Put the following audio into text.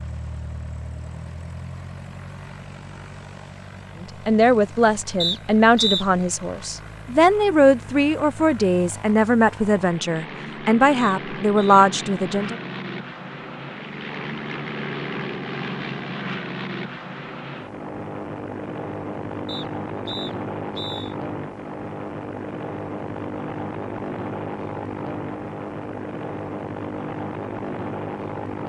And therewith blessed him, and mounted upon his horse. Then they rode 3 or 4 days, and never met with adventure, and by hap they were lodged with a gentle.